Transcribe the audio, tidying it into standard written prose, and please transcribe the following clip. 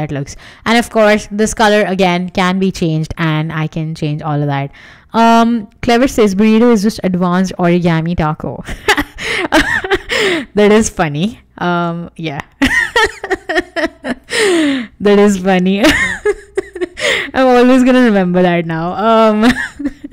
it looks. And of course, this color again can be changed, and I can change all of that. Clever says burrito is just advanced origami taco. That is funny. Yeah. That is funny. I'm always gonna remember that now.